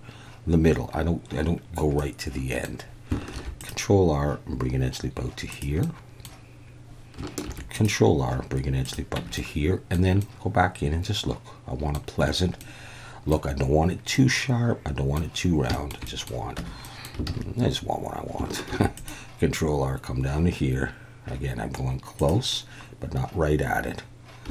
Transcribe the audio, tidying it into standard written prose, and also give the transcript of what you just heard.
the middle. I don't go right to the end. Control R and bring an edge loop out to here. Control R, bring an edge loop up to here, and then go back in and just look. I want a pleasant look. I don't want it too sharp. I don't want it too round. I just want what I want. Control R, come down to here. Again, I'm going close, but not right at it.